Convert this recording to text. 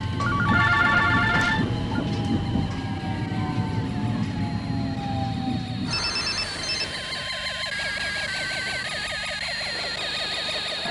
(no speech)